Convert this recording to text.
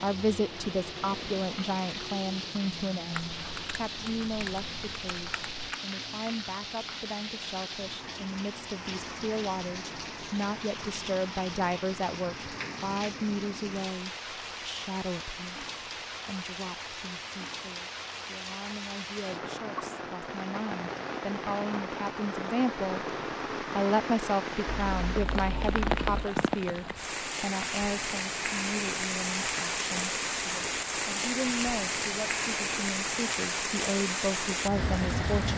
Our visit to this opulent giant clam came to an end. Captain Nemo left the cave, and we climbed back up the bank of shellfish in the midst of these clear waters, not yet disturbed by divers at work. 5 meters away, a shadow appeared and dropped from the seafloor. The alarming idea of sharks crossed my mind. Then, following the captain's example, I let myself be crowned with my heavy copper spear, and our airplanes immediately went into action. And he didn't know to what superhuman creatures he owed both his life and his fortune.